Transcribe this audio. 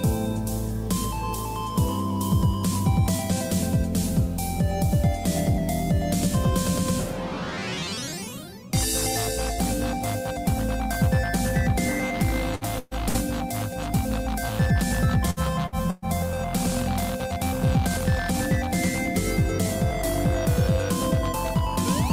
(no speech)